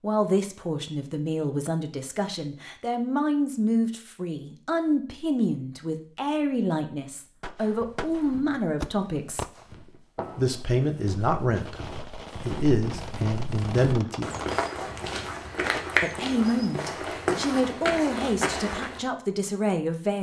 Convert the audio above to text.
While this portion of the meal was under discussion, their minds moved free, unpinioned with airy lightness, over all manner of topics. This payment is not rent. It is an indemnity. At any moment, she made all haste to patch up the disarray of veils.